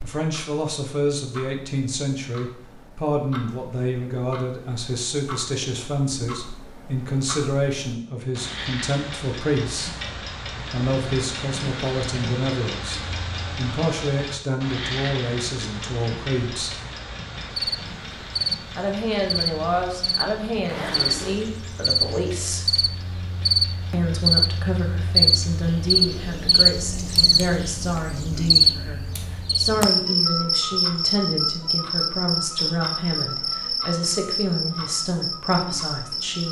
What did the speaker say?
French philosophers of the 18th century pardoned what they regarded as his superstitious fancies in consideration of his contempt for priests and of his cosmopolitan benevolence, impartially extended to all races and to all creeds. Out of hand money was, out of hand to receive for the police. Hands went up to cover her face, and Dundee had the grace to feel very sorry indeed for her. Sorry even if she intended to give her promise to Ralph Hammond, as a sick feeling in his stomach prophesied that she